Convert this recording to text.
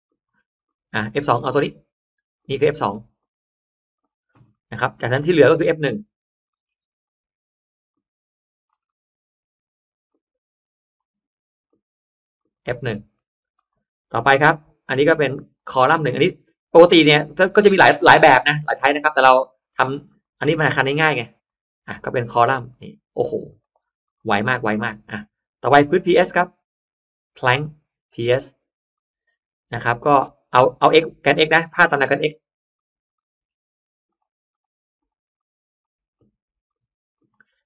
F2 เอาตัวนี้นี่คือ F2 นะครับจากนั้นที่เหลือก็คือ F1 ต่อไปครับอันนี้ก็เป็นคอลัมน์1อันนี้ปกติเนี่ยก็จะมีหลายแบบนะหลายไทป์นะครับแต่เราทำอันนี้มันอาคารง่ายๆไงก็เป็นคอลัมน์นี่โอ้โหไวมากต่อไปพื้น PS ครับ plank PS นะครับก็เอา x แกน x นะพาดตำแหน่งแกน x